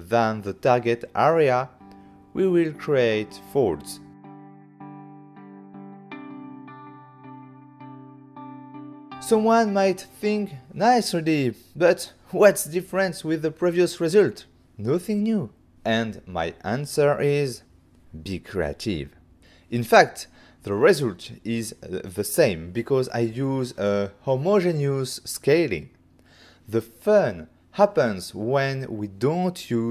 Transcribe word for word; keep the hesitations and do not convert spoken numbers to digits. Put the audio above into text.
than the target area, we will create folds. Someone might think, nice three D, but what's the difference with the previous result? Nothing new. And my answer is, be creative. In fact, the result is the same because I use a homogeneous scaling. The fun happens when we don't use